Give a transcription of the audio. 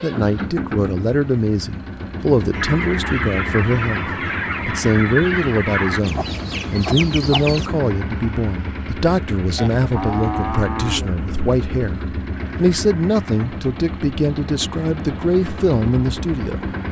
That night Dick wrote a letter to Maisie, full of the tenderest regard for her health, but saying very little about his own, and dreamed of the Melancolia to be born. The doctor was an affable local practitioner with white hair, and he said nothing till Dick began to describe the gray film in the studio.